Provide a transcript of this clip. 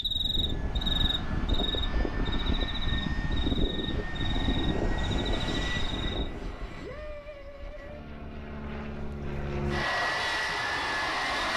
(no speech)